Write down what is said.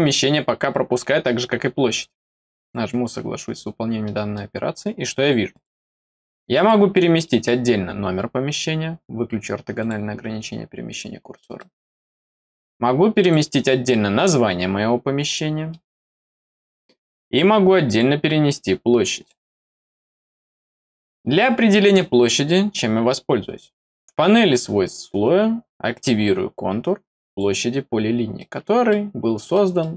Помещение пока пропускает так же, как и площадь. Нажму «Соглашусь с выполнением данной операции». И что я вижу? Я могу переместить отдельно номер помещения. Выключу ортогональное ограничение перемещения курсора. Могу переместить отдельно название моего помещения. И могу отдельно перенести площадь. Для определения площади, чем я воспользуюсь? В панели свойств слоя активирую контур площади полилинии, который был создан